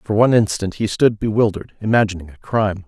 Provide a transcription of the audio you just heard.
For one instant he stood bewildered, imagining a crime.